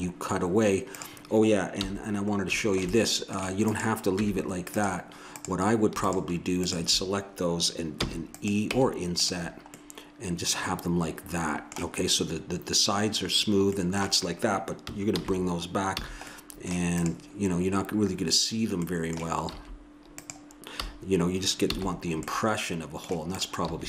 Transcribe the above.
you cut away. Oh yeah, and I wanted to show you this. You don't have to leave it like that. What I would probably do is I'd select those and E or inset and just have them like that. Okay, so the sides are smooth and that's like that, but you're gonna bring those back and you know, you're not really gonna see them very well. You know, you just want the impression of a hole, and that's probably